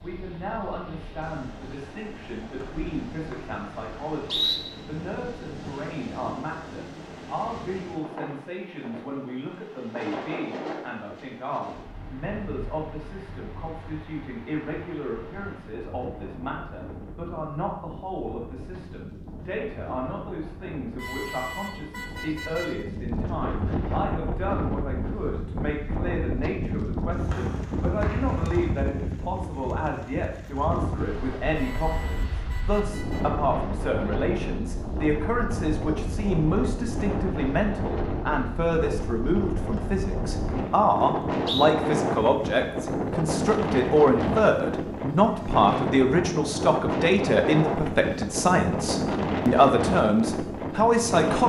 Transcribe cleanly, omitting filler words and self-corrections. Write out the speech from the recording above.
We can now understand the distinction between physics and psychology. The nerves and brain are matter. Our visual sensations when we look at them may be, and I think are, members of the system constituting irregular appearances of this matter, but are not the whole of the system. Data are not those things of which our consciousness is earliest in time. I have done what I could to make clear the nature of the question, but I do not believe that it is possible as yet to answer it with any confidence. Thus, apart from certain relations, the occurrences which seem most distinctively mental and furthest removed from physics are, like physical objects, constructed or inferred, not part of the original stock of data in the perfected science. In other terms, how is psychology